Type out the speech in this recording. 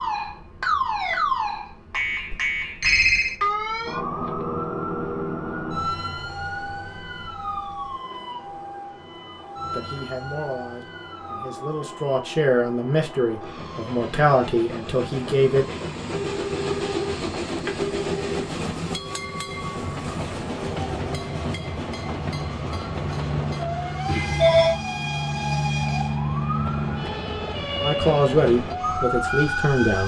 But he had moralized in his little straw chair on the mystery of mortality until he gave it My claw is ready, with its leaf turned down.